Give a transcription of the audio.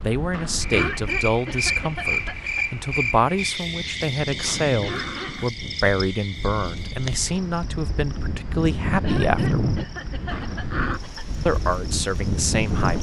They were in a state of dull discomfort until the bodies from which they had exhaled were buried and burned, and they seemed not to have been particularly happy afterward. Other art serving the same high